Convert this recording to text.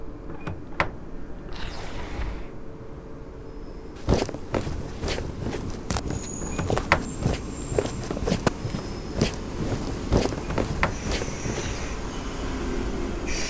(no speech)